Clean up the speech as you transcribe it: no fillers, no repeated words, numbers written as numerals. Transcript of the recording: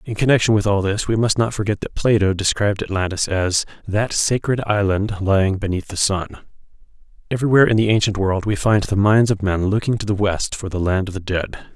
In connection with all this, we must not forget that Plato described Atlantis as that sacred island lying beneath the sun. Everywhere in the ancient world we find the minds of men looking to the west for the land of the dead.